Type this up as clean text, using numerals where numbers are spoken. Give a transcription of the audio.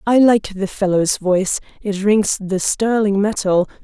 I like the fellow's voice. It rings the sterling metal